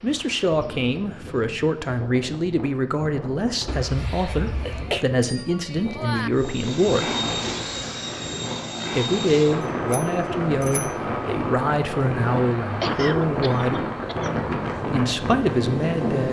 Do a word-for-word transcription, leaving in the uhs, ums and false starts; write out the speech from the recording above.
Mister Shaw came, for a short time recently, to be regarded less as an author than as an incident in the European War. Every day, one after the other, they ride for an hour around the whole wide. In spite of his mad dad